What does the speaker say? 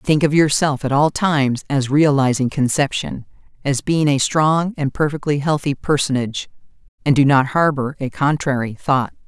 Think of yourself at all times as realizing conception, as being a strong and perfectly healthy personage, and do not harbor a contrary thought.